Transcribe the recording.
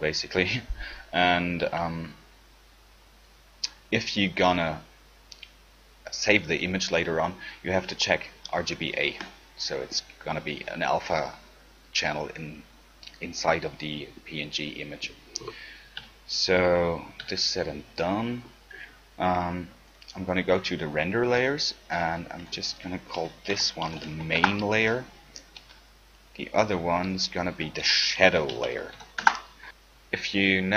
basically. And if you're gonna save the image later on, you have to check RGBA. So it's gonna be an alpha channel inside of the PNG image. So this said and done. I'm going to go to the render layers, and I'm just going to call this one the main layer. The other one's going to be the shadow layer. If you